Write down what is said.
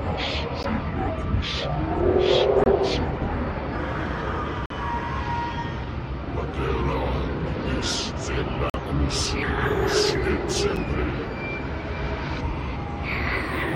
(no speech)